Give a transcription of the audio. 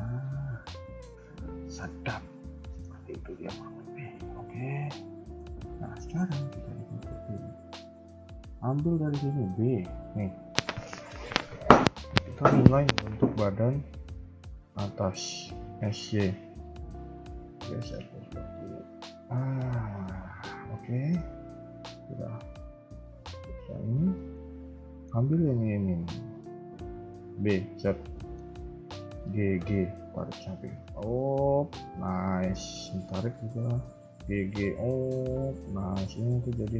sedap seperti itu ya kurang lebih. Oke, nah sekarang kita ikuti, ambil dari sini B nih, kita nilai untuk badan atas SY. Oke, saya seperti oke, sudah ini, ambil yang ini B, Z, GG pada cabai. Oh, nice. Tarik juga GG. Oh, nice. Ini tuh jadi